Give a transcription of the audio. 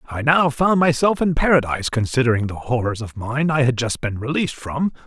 I now found myself in paradise, considering the horrors of mind I had just been released from,